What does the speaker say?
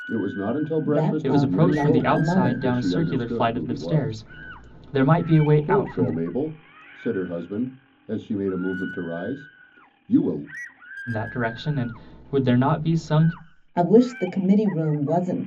It was not until breakfast. It was approached from the outside down a circular flight of stairs. There might be a way out from the... Mabel, said her husband, as she made a movement to rise. You will... in that direction, and would there not be some... I wish the committee room wasn't